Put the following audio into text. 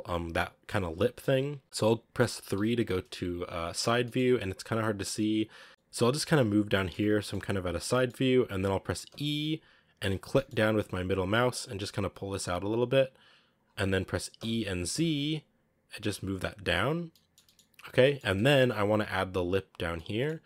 that kind of lip thing. So I'll press 3 to go to side view, and it's kind of hard to see. So I'll just kind of move down here, so I'm kind of at a side view, and then I'll press E and click down with my middle mouse and just kind of pull this out a little bit, and then press E and Z and just move that down. Okay, and then I want to add the lip down here.